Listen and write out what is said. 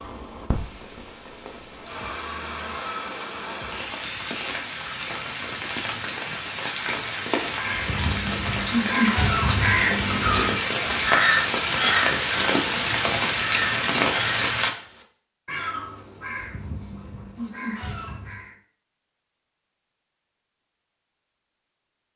(no speech)